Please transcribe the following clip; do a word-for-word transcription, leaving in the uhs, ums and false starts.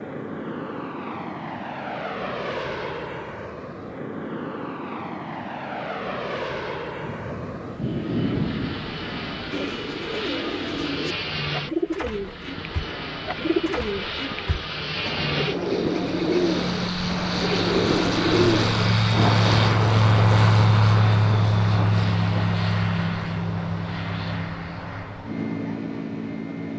(no speech)